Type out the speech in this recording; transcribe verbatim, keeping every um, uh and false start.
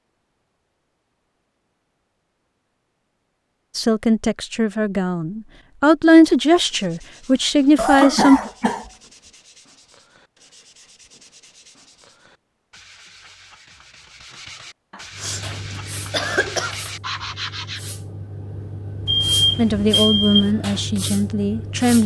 silken texture of her gown outlines a gesture which signifies some of the old woman as she gently, trembling